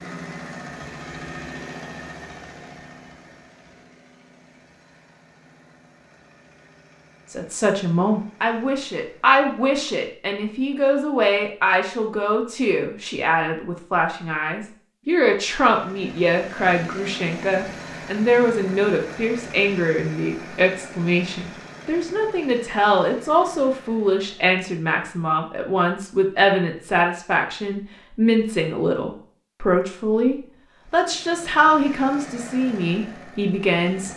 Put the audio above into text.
At such a moment. I wish it. And if he goes away, I shall go too, she added with flashing eyes. You're a trump, Mitya, cried Grushenka, and there was a note of fierce anger in the exclamation. There's nothing to tell. It's all so foolish, answered Maximov at once, with evident satisfaction, mincing a little. Reproachfully. That's just how he comes to see me, he began